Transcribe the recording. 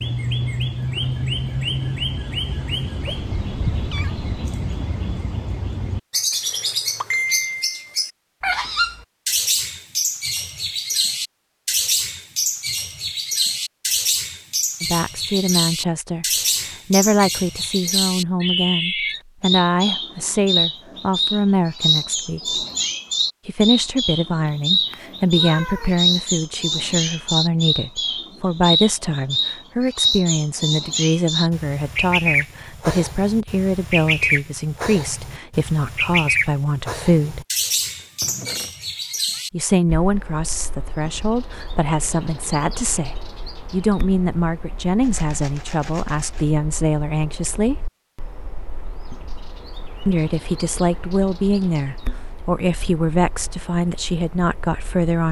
Back street of Manchester, never likely to see her own home again, and I, a sailor, off for America next week. She finished her bit of ironing and began preparing the food she was sure her father needed, for by this time her experience in the degrees of hunger had taught her that his present irritability was increased, if not caused by want of food. You say no one crosses the threshold but has something sad to say. You don't mean that Margaret Jennings has any trouble? Asked the young sailor anxiously. He wondered if he disliked Will being there, or if he were vexed to find that she had not got further on